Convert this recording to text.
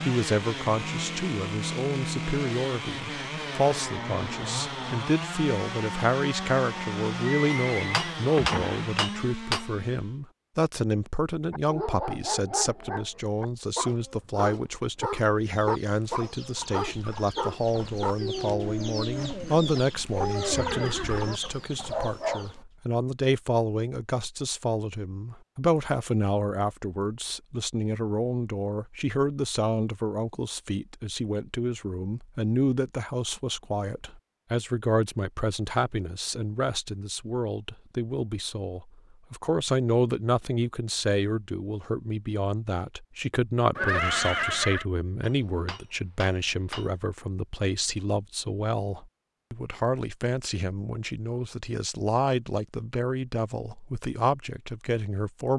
He was ever conscious, too, of his own superiority, falsely conscious, and did feel that if Harry's character were really known, no girl would in truth prefer him. "That's an impertinent young puppy," said Septimus Jones, as soon as the fly which was to carry Harry Annesley to the station had left the hall door on the following morning. On the next morning Septimus Jones took his departure, and on the day following Augustus followed him. About half an hour afterwards, listening at her own door, she heard the sound of her uncle's feet as he went to his room, and knew that the house was quiet. "As regards my present happiness and rest in this world, they will be so. Of course I know that nothing you can say or do will hurt me beyond that." She could not bring herself to say to him any word that should banish him forever from the place he loved so well. She would hardly fancy him when she knows that he has lied like the very devil, with the object of getting her former